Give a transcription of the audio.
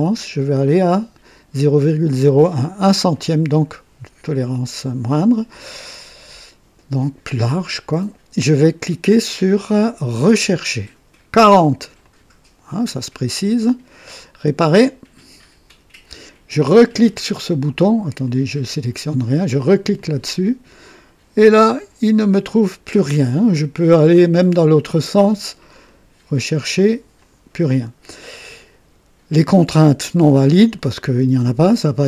Je vais aller à 0,01 centième, donc tolérance moindre, donc plus large, quoi. Je vais cliquer sur rechercher. 40, hein, ça se précise. Réparer. Je reclique sur ce bouton. Attendez, je sélectionne rien. Je reclique là-dessus. Et là, il ne me trouve plus rien. Je peux aller même dans l'autre sens. Rechercher, plus rien. Les contraintes non valides, parce qu'il n'y en a pas, ça n'a pas